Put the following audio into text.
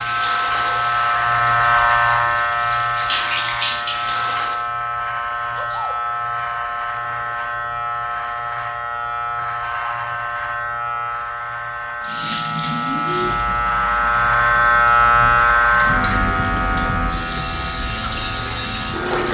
(no speech)